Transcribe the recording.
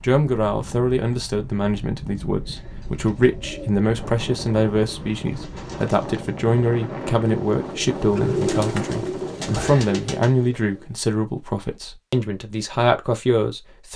Joam Garral thoroughly understood the management of these woods, which were rich in the most precious and diverse species, adapted for joinery, cabinet work, shipbuilding and carpentry, and from them he annually drew considerable profits. Arrangement of these high art coiffures